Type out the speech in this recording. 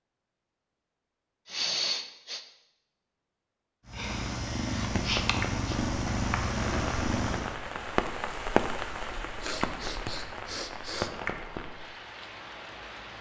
(no speech)